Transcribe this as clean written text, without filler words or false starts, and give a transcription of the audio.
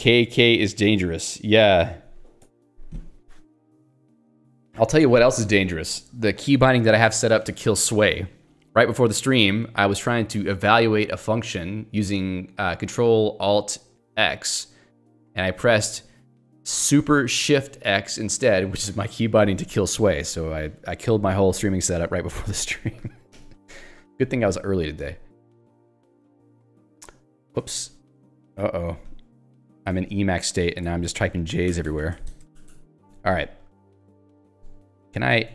KK is dangerous. Yeah. I'll tell you what else is dangerous. The key binding that I have set up to kill sway. Right before the stream, I was trying to evaluate a function using Control-Alt-X, and I pressed Super Shift X instead, which is my key binding to kill sway. So I killed my whole streaming setup right before the stream. Good thing I was early today. Whoops. Uh-oh. I'm in Emacs state, and now I'm just typing J's everywhere. All right. Can I